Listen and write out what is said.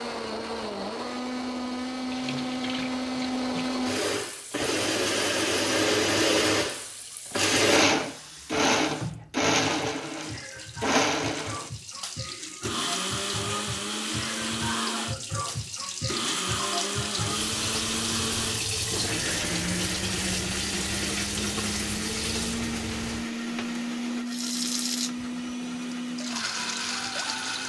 (no speech)